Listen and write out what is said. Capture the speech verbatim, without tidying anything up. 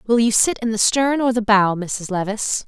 Will you sit in the stern or the bow, Missus Levis?